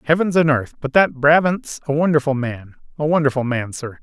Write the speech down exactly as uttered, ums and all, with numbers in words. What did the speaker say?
Heavens and earth, but that Brabant's a wonderful man. A wonderful man, sir.